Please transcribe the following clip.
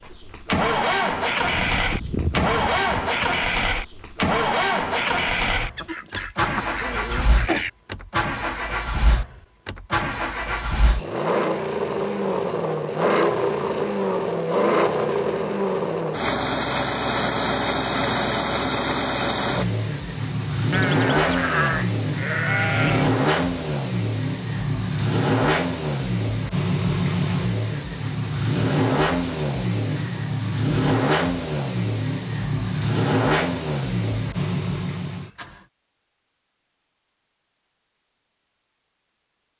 (no speech)